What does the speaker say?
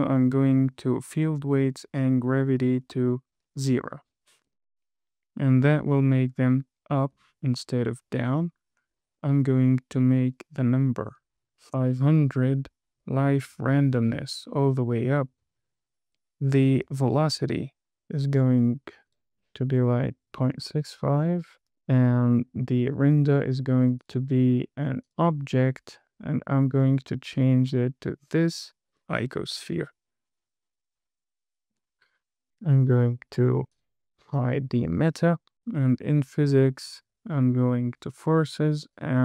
I'm going to field weights and gravity to 0. And that will make them up instead of down. I'm going to make the number 500 life randomness all the way up. The velocity is going to be like 0.65, and the render is going to be an object, and I'm going to change it to this icosphere. I'm going to hide the meta, and in physics I'm going to forces and